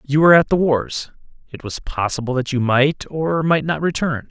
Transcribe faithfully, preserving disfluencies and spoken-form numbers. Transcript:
You were at the wars. It was possible that you might or might not return.